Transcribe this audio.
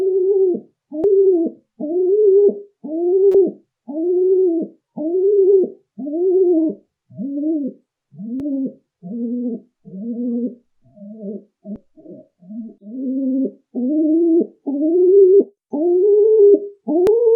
(no speech)